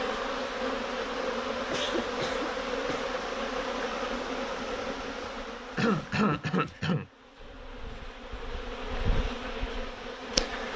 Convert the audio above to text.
(no speech)